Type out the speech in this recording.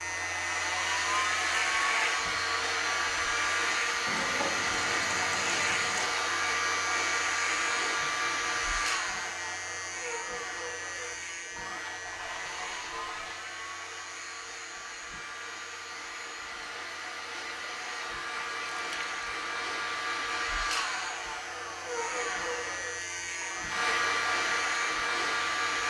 (no speech)